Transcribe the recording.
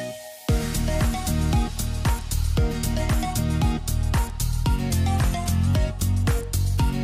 (no speech)